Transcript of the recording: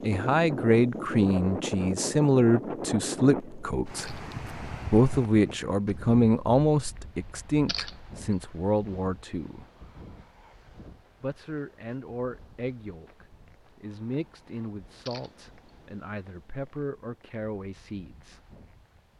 a high-grade cream cheese similar to Slipcote, both of which are becoming almost extinct since World War II. Butter and/or egg yolk is mixed in with salt and either pepper or caraway seeds.